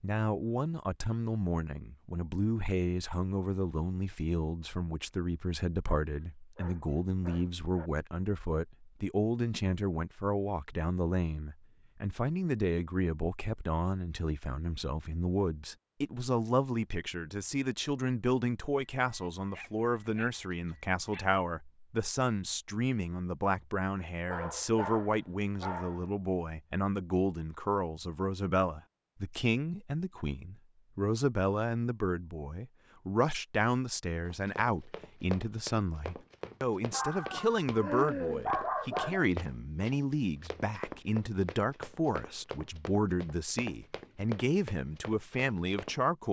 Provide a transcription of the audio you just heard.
Now, one autumnal morning, when a blue haze hung over the lonely fields from which the reapers had departed, and the golden leaves were wet underfoot, the old enchanter went for a walk down the lane, and finding the day agreeable, kept on until he found himself in the woods. It was a lovely picture to see the children building toy castles on the floor of the nursery in the castle tower, the sun streaming on the black-brown hair and silver-white wings of the little boy, and on the golden curls of Rosabella. The king and the queen, Rosabella and the bird boy, rushed down the stairs and out into the sunlight. So instead of killing the bird boy, he carried him many leagues back into the dark forest which bordered the sea, and gave him to a family of charcoal